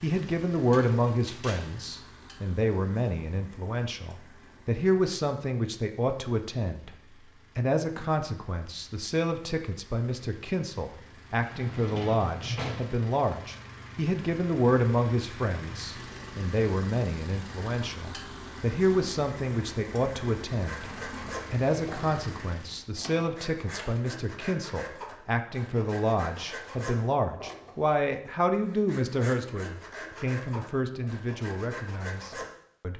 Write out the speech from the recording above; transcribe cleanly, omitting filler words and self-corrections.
He had given the word among his friends, and they were many and influential, that here was something which they ought to attend; and as a consequence the sale of tickets by Mr. Kinsale, acting for the lodge, had been large. He had given the word among his friends, and they were many and influential, that here was something which they ought to attend; and as a consequence the sale of tickets by Mr. Kinsale, acting for the lodge, had been large. "Why, how do you do, Mr. Hurstwood?" came from the first individual recognized.